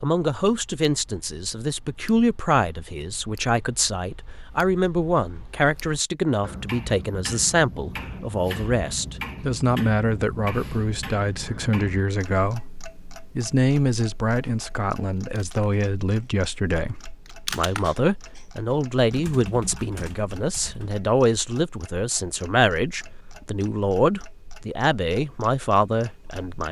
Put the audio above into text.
Among a host of instances of this peculiar pride of his which I could cite, I remember one, characteristic enough to be taken as the sample of all the rest. It does not matter that Robert Bruce died 600 years ago. His name is as bright in Scotland as though he had lived yesterday. My mother, an old lady who had once been her governess, and had always lived with her since her marriage, the new lord, the abbé, my father, and my